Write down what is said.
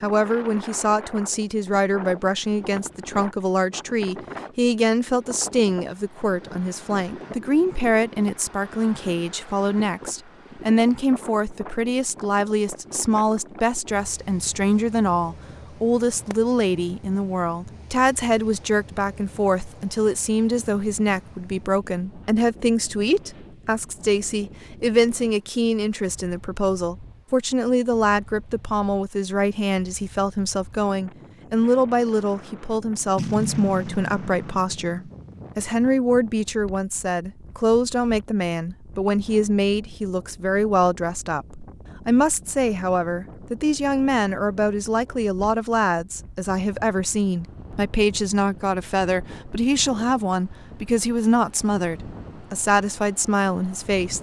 However, when he sought to unseat his rider by brushing against the trunk of a large tree, he again felt the sting of the quirt on his flank. The green parrot in its sparkling cage followed next, and then came forth the prettiest, liveliest, smallest, best-dressed, and stranger than all, oldest little lady in the world. Tad's head was jerked back and forth until it seemed as though his neck would be broken. "And have things to eat?" asked Stacy, evincing a keen interest in the proposal. Fortunately, the lad gripped the pommel with his right hand as he felt himself going, and little by little he pulled himself once more to an upright posture. As Henry Ward Beecher once said, "Clothes don't make the man, but when he is made, he looks very well dressed up." I must say, however, that these young men are about as likely a lot of lads as I have ever seen. My page has not got a feather, but he shall have one, because he was not smothered. A satisfied smile on his face